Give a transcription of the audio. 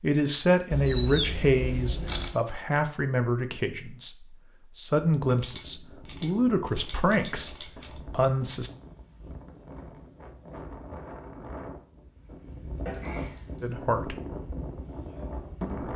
It is set in a rich haze of half-remembered occasions, sudden glimpses, ludicrous pranks, unsuspected heart.